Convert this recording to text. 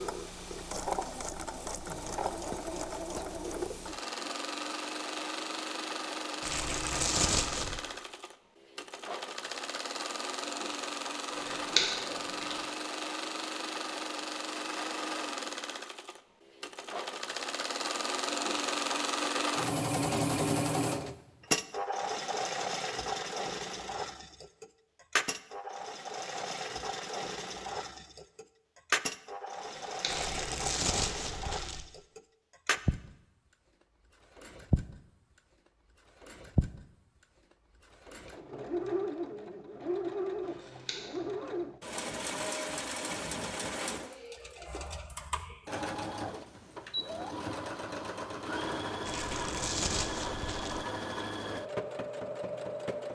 (no speech)